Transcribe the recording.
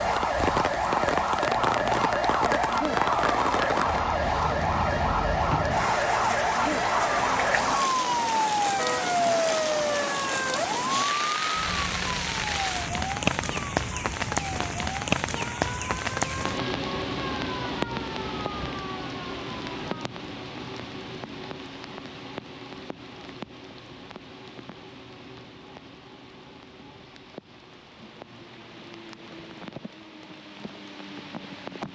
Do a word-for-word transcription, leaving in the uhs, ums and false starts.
(no speech)